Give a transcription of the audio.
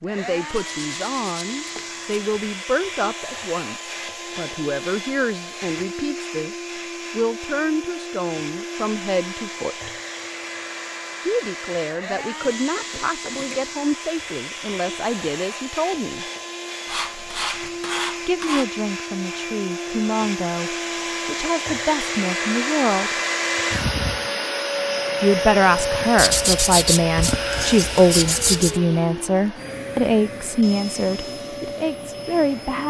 When they put these on, they will be burnt up at once. But whoever hears and repeats this will turn to stone from head to foot." He declared that we could not possibly get home safely unless I did as he told me. "Give me a drink from the tree Kumongo, which has the best milk in the world." "You had better ask her," replied the man. "She is old enough to give you an answer." "It aches," he answered. "It aches very bad."